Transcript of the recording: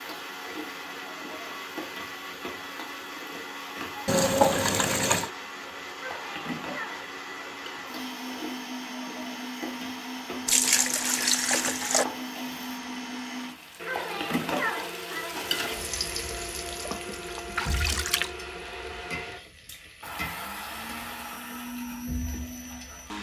(no speech)